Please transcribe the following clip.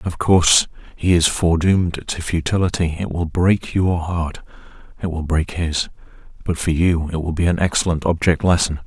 Of course, he is foredoomed to futility. It will break your heart. It will break his. But for you, it will be an excellent object lesson.